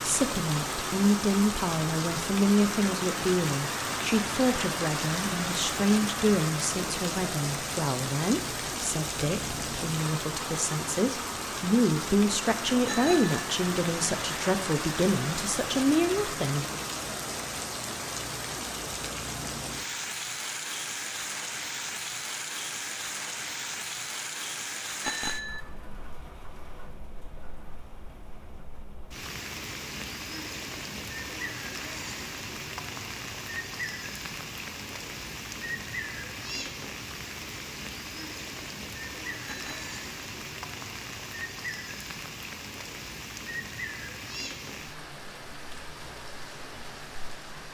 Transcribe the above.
Sitting out in the dim parlour where familiar things looked eerie, she'd thought of Retta and his strange doings since her wedding. "Well then," said Dick, coming a little to his senses, "you've been stretching it very much in giving such a dreadful beginning to such a mere nothing."